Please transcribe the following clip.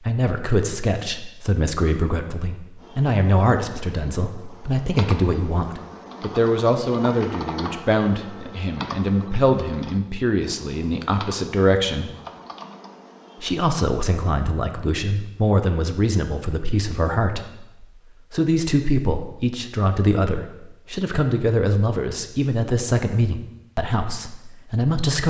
"I never could sketch," said Miss Greeb regretfully. "And I am no artist, Mr. Denzil, but I think I can do what you want." But there was also another duty which bound him and impelled him imperiously in the opposite direction. She also was inclined to like Lucian more than was reasonable for the peace of her heart. So these two people, each drawn to the other, should have come together as lovers even at this second meeting, that house, and I must discover